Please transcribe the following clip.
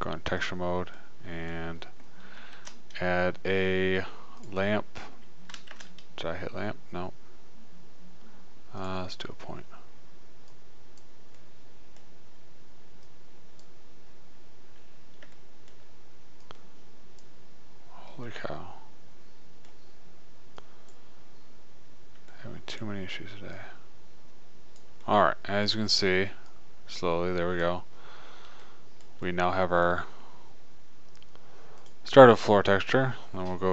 Go in texture mode and add a lamp. Did I hit lamp? No. Let's do a point. Holy cow. Having too many issues today. Alright, as you can see, slowly, there we go. We now have our startup floor texture. Then we'll go